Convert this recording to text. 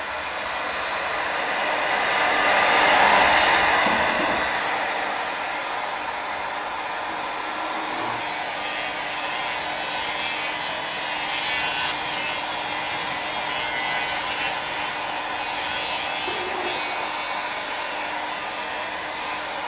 (no speech)